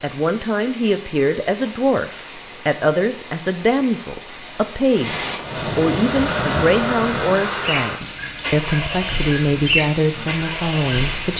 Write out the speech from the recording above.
At one time he appeared as a dwarf, at others as a damsel, a page, or even a greyhound or a stag. Their complexity may be gathered from the following, which